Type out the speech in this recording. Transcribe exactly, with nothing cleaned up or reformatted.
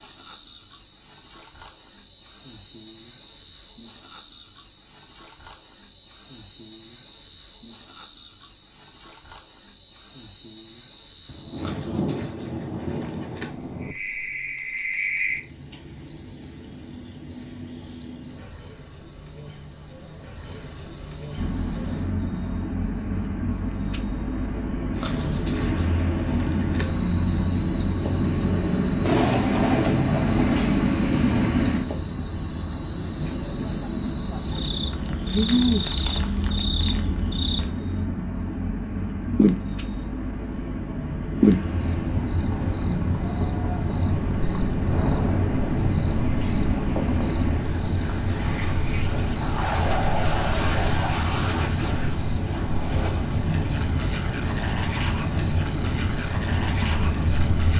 (no speech)